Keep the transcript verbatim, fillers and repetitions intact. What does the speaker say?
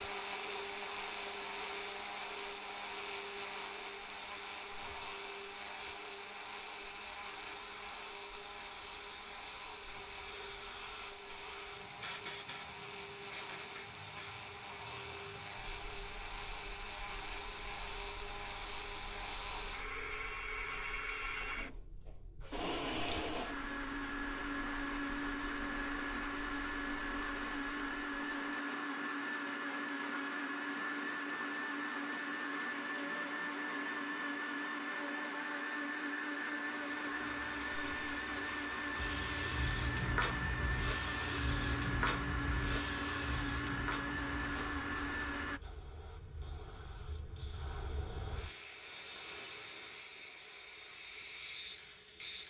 (no speech)